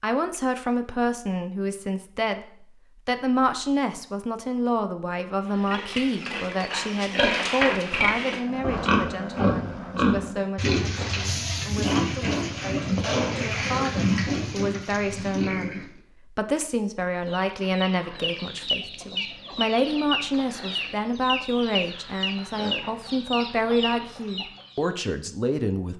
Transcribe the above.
I once heard from a person who is since dead that the Marchioness was not in law the wife of the Marquis, or that she had before been privately married to the gentleman she was so much attached to, and was afterwards married to her father, who was a very stern man. But this seems very unlikely, and I never gave much faith to it. My Lady Marchioness was then about your age, and as I have often thought very like you. Orchards laden with